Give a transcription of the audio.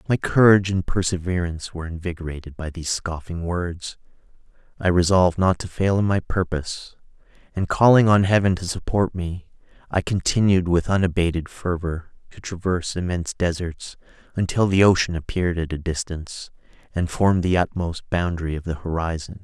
My courage and perseverance were invigorated by these scoffing words. I resolved not to fail in my purpose, and calling on heaven to support me, I continued with unabated fervor to traverse immense deserts until the ocean appeared at a distance and formed the utmost boundary of the horizon.